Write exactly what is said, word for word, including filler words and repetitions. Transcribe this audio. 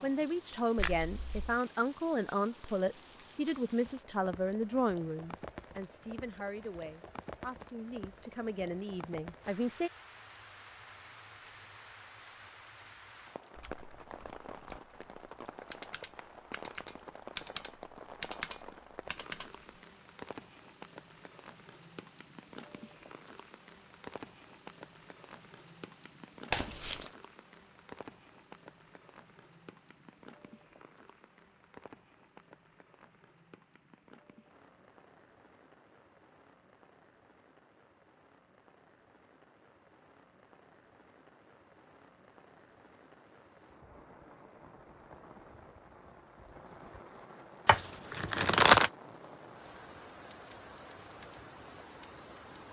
When they reached home again, they found Uncle and Aunt Pullet seated with Missus Tulliver in the drawing room, and Stephen hurried away, asking leave to come again in the evening. "I've been saying